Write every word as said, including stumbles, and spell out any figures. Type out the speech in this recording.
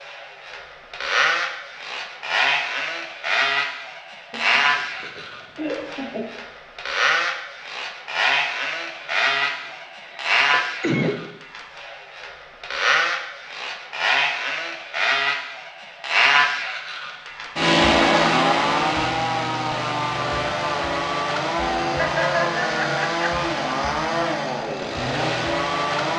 (no speech)